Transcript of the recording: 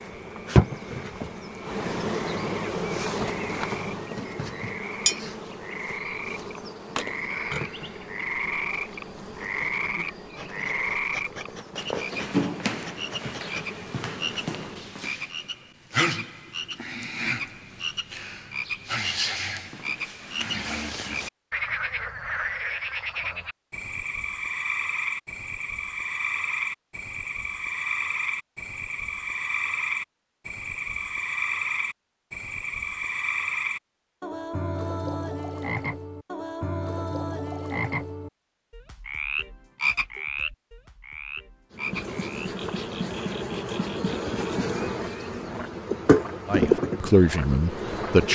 Clergyman, the